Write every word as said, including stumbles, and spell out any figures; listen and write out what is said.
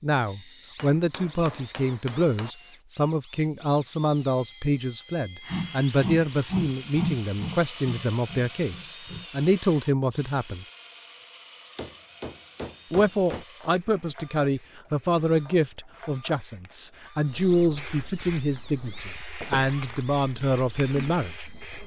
Now, when the two parties came to blows, some of King Al-Samandal's pages fled, and Badr Basim, meeting them, questioned them of their case, and they told him what had happened. Wherefore I purpose to carry her father a gift of jacinths and jewels befitting his dignity, and demand her of him in marriage.